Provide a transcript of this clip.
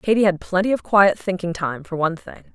Katie had plenty of quiet thinking time, for one thing.